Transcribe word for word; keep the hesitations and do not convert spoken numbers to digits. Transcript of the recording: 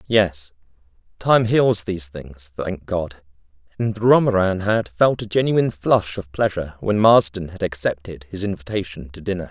Yes, time heals these things, thank God. And Romoran had felt a genuine flush of pleasure when Marsden had accepted his invitation to dinner.